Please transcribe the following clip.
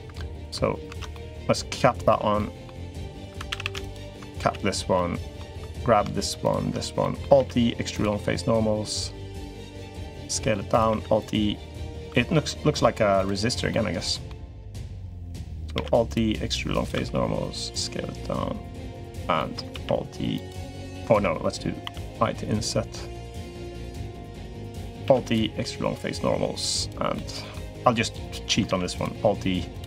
So let's cap that one. Cap this one. Grab this one, Alt-E, extrude on face normals. Scale it down, Alt-E. It looks like a resistor again, I guess. So Alt-E, extrude on face normals, scale it down, and Alt-E. Oh no, let's do I to inset. Alt-E, extrude on face normals, and I'll just cheat on this one. Alt-E,